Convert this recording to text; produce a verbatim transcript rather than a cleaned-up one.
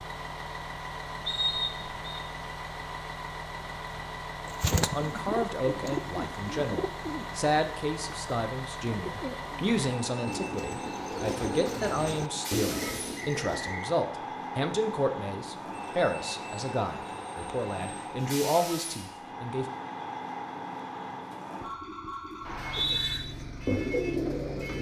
Uncarved oak and life in general. Sad case of Stivers, Junior Musings on antiquity. I forget that I am stealing. Interesting result. Hampton Court Maze. Paris as a guide. The poor lad, and drew all his teeth, and gave...